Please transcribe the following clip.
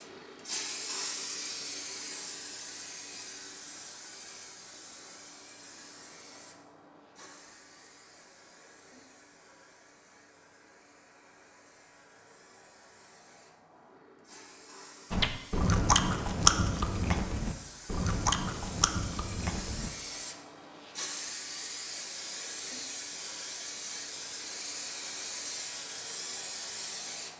(no speech)